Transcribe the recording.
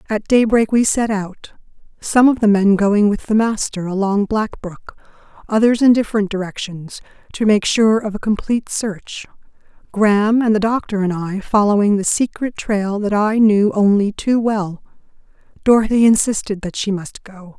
At daybreak we set out, some of the men going with the master along Blackbrook, others in different directions, to make sure of a complete search. Graham and the doctor and I following the secret trail that I knew only too well. Dorothy insisted that she must go.